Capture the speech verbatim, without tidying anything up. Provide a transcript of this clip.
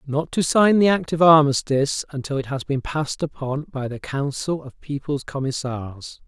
not to sign the Act of Armistice until it has been passed upon by the Council of People's Commissars.